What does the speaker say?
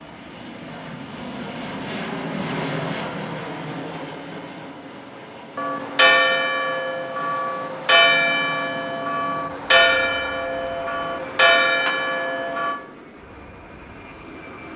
(no speech)